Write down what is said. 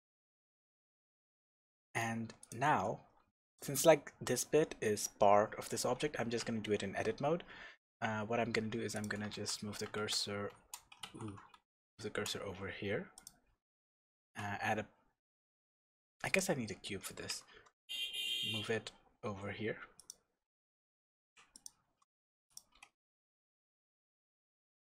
And now, since like this bit is part of this object, I'm just going to do it in edit mode. What I'm going to do is I'm going to just move the cursor over here. I guess I need a cube for this. Move it over here.